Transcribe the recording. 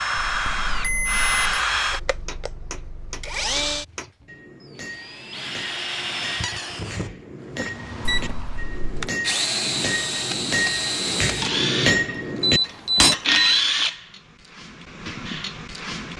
(no speech)